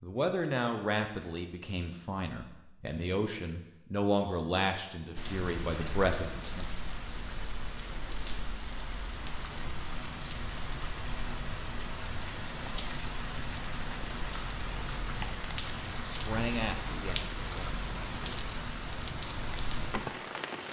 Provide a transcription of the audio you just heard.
The weather now rapidly became finer, and the ocean, no longer lashed into fury by the breath of the tempest, sprang aft again.